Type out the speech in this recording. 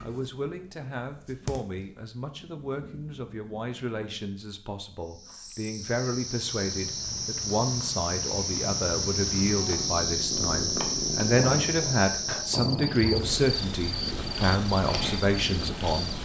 I was willing to have before me as much of the workings of your wise relations as possible, being verily persuaded that one side or the other would have yielded by this time, and then I should have had some degree of certainty to found my observations upon.